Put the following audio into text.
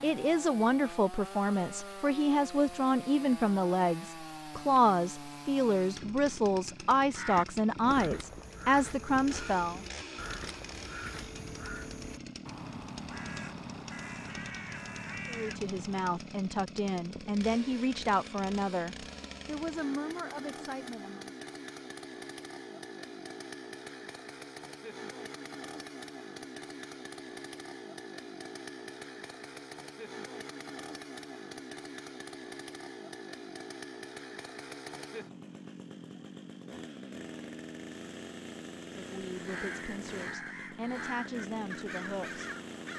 It is a wonderful performance, for he has withdrawn even from the legs, claws, feelers, bristles, eye stalks, and eyes, as the crumbs fell. To his mouth and tucked in, and then he reached out for another. There was a murmur of excitement among them. With its pincers and attaches them to the hooks.